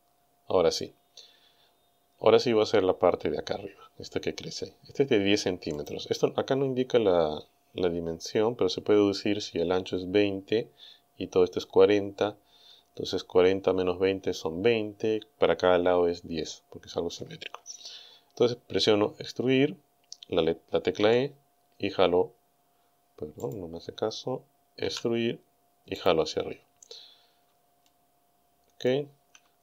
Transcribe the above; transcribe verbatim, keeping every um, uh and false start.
Ahora sí. Ahora sí va a ser la parte de acá arriba. Esta que crece. Este es de diez centímetros. Esto acá no indica la, la dimensión, pero se puede deducir si el ancho es veinte y todo esto es cuarenta. Entonces cuarenta menos veinte son veinte. Para cada lado es diez, porque es algo simétrico. Entonces presiono extruir, la, la tecla E, y jalo, perdón, no me hace caso, extruir y jalo hacia arriba. Ok,